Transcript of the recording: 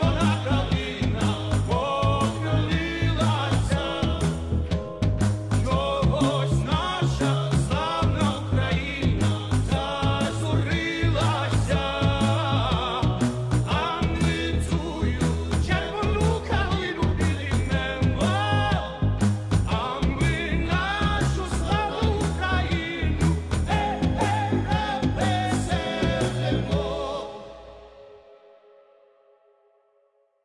(no speech)